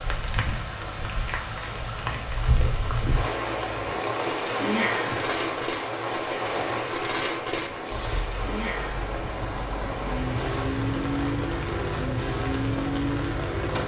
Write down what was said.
(no speech)